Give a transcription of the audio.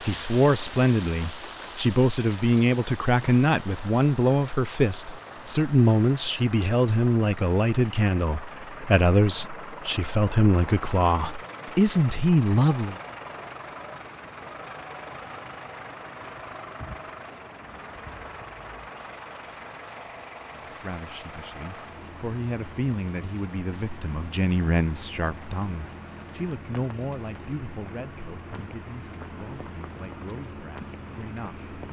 He swore splendidly. She boasted of being able to crack a nut with one blow of her fist. At certain moments she beheld him like a lighted candle. At others, she felt him like a claw. Isn't he lovely? Rather sheepishly, for he had a feeling that he would be the victim of Jenny Wren's sharp tongue. She looked no more like beautiful Redcoat than did Mrs. Grosbeak like Rosegrass. Enough.